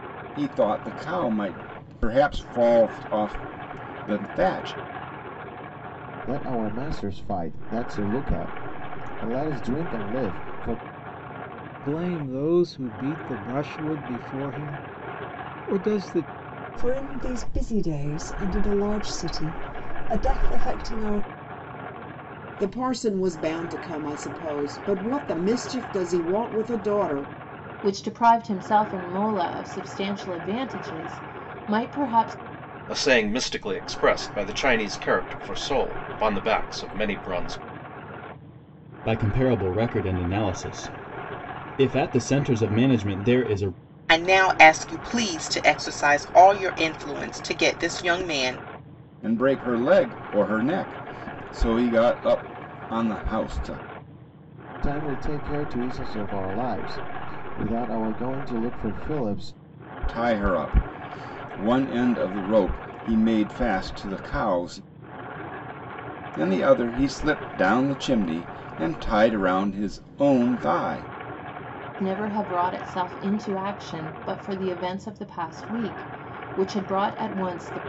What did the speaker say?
he thought the cow might perhaps fall off the thatch. Let our masters fight, that's your lookout. And let us drink and live, for blame those who beat the brushwood before him? Or does the... For in these busy days, and in a large city, a death affecting our... The parson was bound to come, I suppose, but what the mischief does he want with a daughter? Which deprived himself and Mola of substantial advantages, might perhaps... A saying mystically expressed by the Chinese character for soul upon the backs of many bronze. By comparable record and analysis, if at the centers of management there is a... I now ask you please to exercise all your influence to get this young man... And break her leg or her neck. So he got up on the house top. Time will take care to each of our lives, without our going to look for Phillips. Tie her up. One end of the rope he made fast to the cows, and the other he slipped down the chimney and tied around his own thigh. Never had brought itself into action but for the events of the past week, which had brought at once the